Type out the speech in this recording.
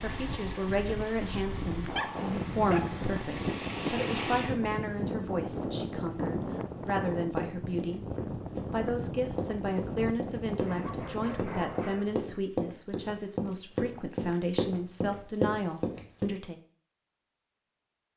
Her features were regular and handsome, and her form was perfect, but it was by her manner and her voice that she conquered, rather than by her beauty. By those gifts and by a clearness of intellect, joined with that feminine sweetness which has its most frequent foundation in self-denial, undertaken.